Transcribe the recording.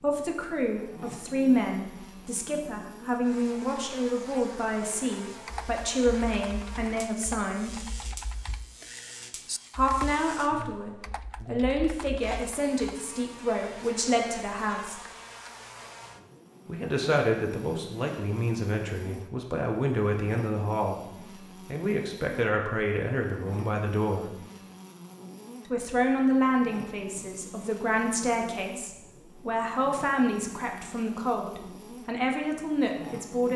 Of the crew of 3 men, the skipper, having been washed overboard by a sea, but 2 remain, and they have signed. Half an hour afterward, a lone figure ascended the steep rope which led to the house. We had decided that the most likely means of entry was by a window at the end of the hall, and we expected our prey to enter the room by the door. We're thrown on the landing places of the grand staircase, where whole families crept from the cold, and every little nook its border